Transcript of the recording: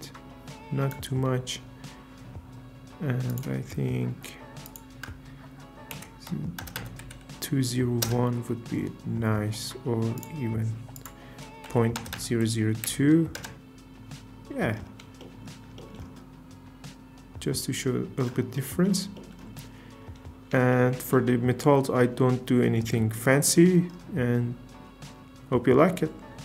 not too much, and I think 201 would be nice, or even 0.002. yeah, just to show a little bit difference. And for the metals I don't do anything fancy, and hope you like it.